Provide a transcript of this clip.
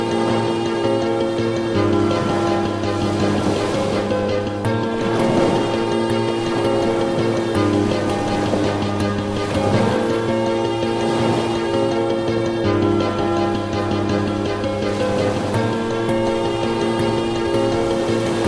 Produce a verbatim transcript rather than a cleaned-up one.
(no speech)